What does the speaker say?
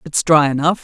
It's dry enough.